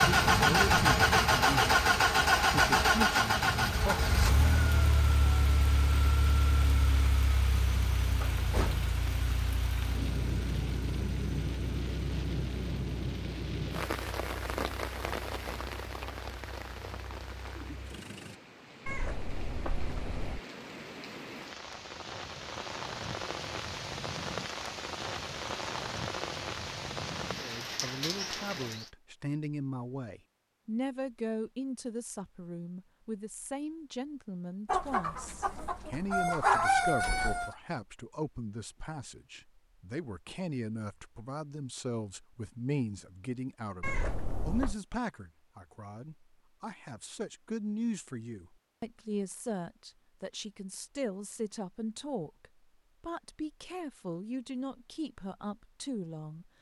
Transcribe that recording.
Standing in my way. Never go into the supper room with the same gentleman twice. Canny enough to discover, or perhaps to open this passage. They were canny enough to provide themselves with means of getting out of it. "Oh, Mrs. Packard," I cried, "I have such good news for you." Rightly assert that she can still sit up and talk. But be careful you do not keep her up too long,